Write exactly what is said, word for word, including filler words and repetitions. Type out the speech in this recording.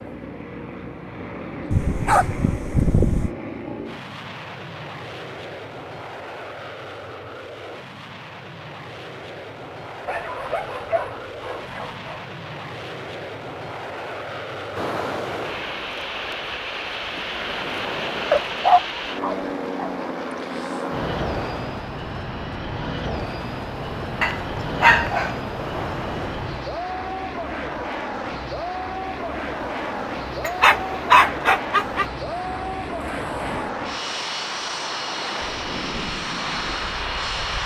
(no speech)